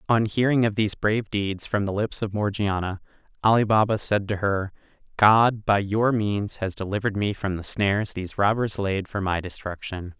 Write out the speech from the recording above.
On hearing of these brave deeds from the lips of Morgiana, Ali Baba said to her, "God, by your means, has delivered me from the snares these robbers laid for my destruction."